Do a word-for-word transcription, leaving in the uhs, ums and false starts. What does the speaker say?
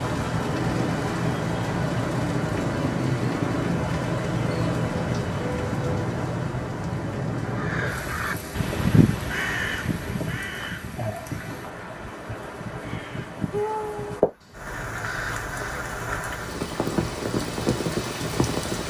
(no speech)